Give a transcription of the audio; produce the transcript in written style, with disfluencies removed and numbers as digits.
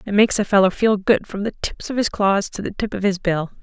It makes a fellow feel good from the tips of his claws to the tip of his bill.